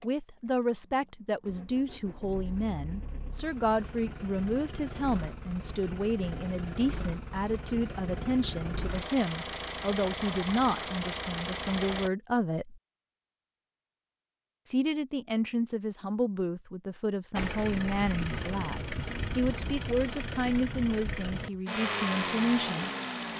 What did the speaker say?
With the respect that was due to holy men, Sir Godfrey removed his helmet and stood waiting in a decent attitude of attention to the hymn, although he did not understand a single word of it. Seated at the entrance of his humble booth with the foot of some holy man in his lap, he would speak words of kindness and wisdom as he reduced the information.